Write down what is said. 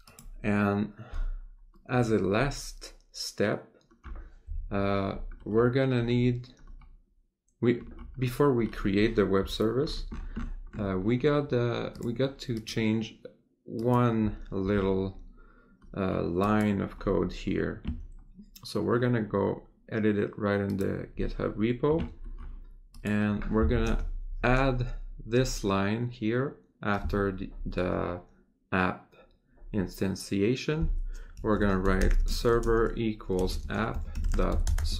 And as a last step, we're gonna need, before we create the web service, we got to change one little line of code here. So we're gonna go edit it right in the GitHub repo, and we're gonna add this line here after the app instantiation. We're gonna write server equals app.server